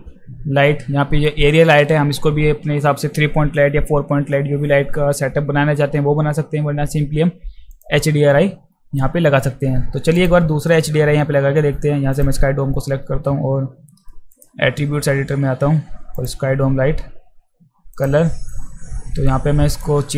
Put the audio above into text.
Light, यहाँ पे ये एरिया लाइट है, हम इसको भी अपने हिसाब से 3 पॉइंट लाइट या 4 पॉइंट लाइट जो भी लाइट का सेटअप बनाना चाहते हैं वो बना सकते हैं, वरना सिंपली हम HDRI यहाँ पे लगा सकते हैं। तो चलिए एक बार दूसरा HDRI यहाँ पे लगा के देखते हैं। यहाँ से मैं स्काई डोम को सिलेक्ट करता हूँ और एट्रीब्यूट्स एडिटर में आता हूँ और स्काई डोम लाइट कलर, तो यहाँ पे मैं इसको